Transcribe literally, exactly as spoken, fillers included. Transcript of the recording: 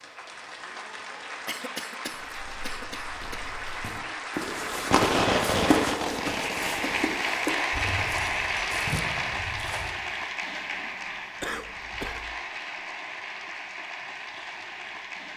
(no speech)